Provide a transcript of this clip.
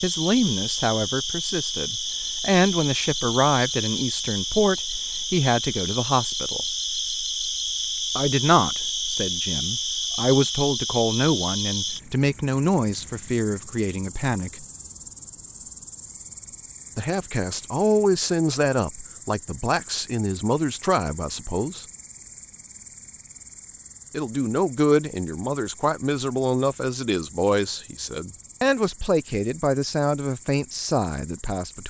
His lameness, however, persisted, and when the ship arrived at an eastern port, he had to go to the hospital. "I did not," said Jim. "I was told to call no one and to make no noise for fear of creating a panic." The half-caste always sends that up, like the blacks in his mother's tribe, I suppose. "It'll do no good, and your mother's quite miserable enough as it is, boys," he said, and was placated by the sound of a faint sigh that passed between